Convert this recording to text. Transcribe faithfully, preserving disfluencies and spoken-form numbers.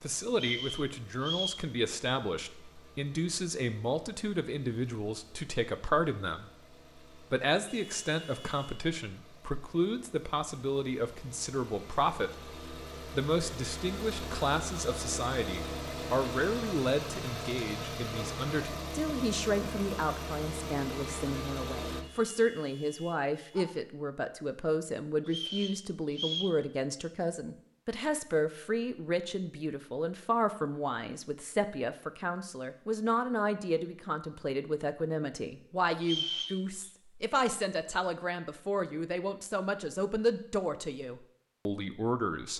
facility with which journals can be established induces a multitude of individuals to take a part in them. But as the extent of competition precludes the possibility of considerable profit, the most distinguished classes of society are rarely led to engage in these undertakings. Still he shrank from the outcry and scandal of sending her away. For certainly his wife, if it were but to oppose him, would refuse to believe a word against her cousin. But Hesper, free, rich, and beautiful, and far from wise, with Sepia for counselor, was not an idea to be contemplated with equanimity. Why, you goose, if I send a telegram before you, they won't so much as open the door to you. Holy orders.